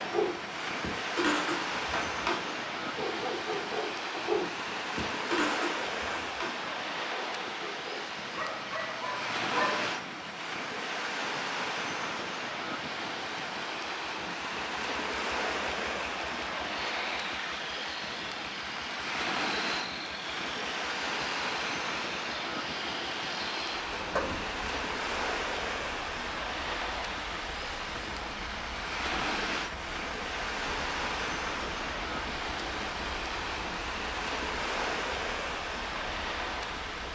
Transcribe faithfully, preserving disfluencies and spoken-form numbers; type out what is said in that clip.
(no speech)